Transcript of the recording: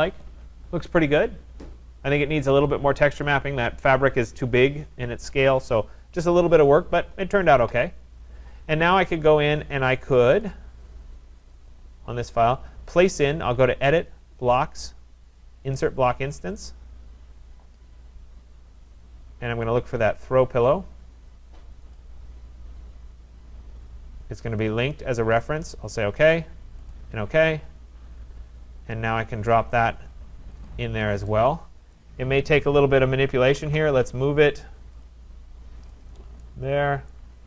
like. Looks pretty good. I think it needs a little bit more texture mapping. That fabric is too big in its scale, so just a little bit of work, but it turned out okay. And now I could go in and I could, on this file, place in, I'll go to Edit, Blocks, Insert Block Instance. And I'm going to look for that throw pillow. It's going to be linked as a reference. I'll say OK and OK. And now I can drop that in there as well. It may take a little bit of manipulation here. Let's move it there.